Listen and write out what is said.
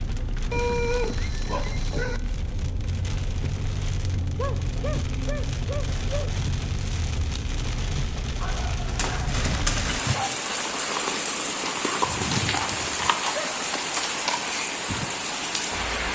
(no speech)